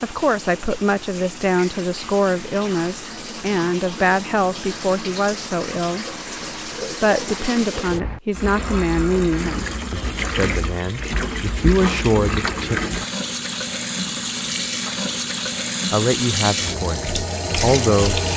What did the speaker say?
Of course, I put much of this down to the score of illness and of bad health before he was so ill. But depend upon it, he's not the man we knew him," said the man. "If you are sure that the chip I'll let you have the horse, although